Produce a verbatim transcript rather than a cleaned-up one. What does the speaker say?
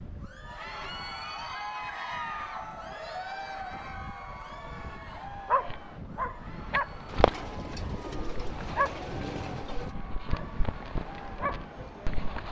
(no speech)